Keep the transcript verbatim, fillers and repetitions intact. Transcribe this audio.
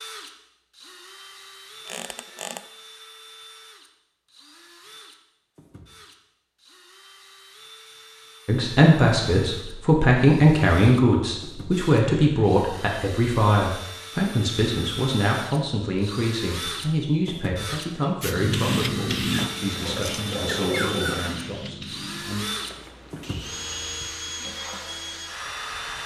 And baskets for packing and carrying goods, which were to be brought at every fire. Franklin's business was now constantly increasing, and his newspaper had become very profitable. These discussions were sold at all around shops.